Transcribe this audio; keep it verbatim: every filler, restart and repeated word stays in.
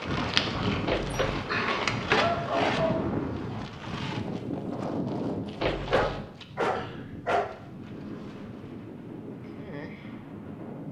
(no speech)